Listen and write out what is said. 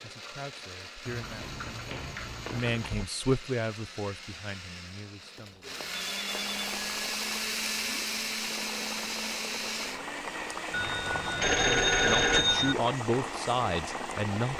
As he crouched there, pure and natural, a man came swiftly out of the forest behind him and nearly stumbled. Not to chew on both sides, and not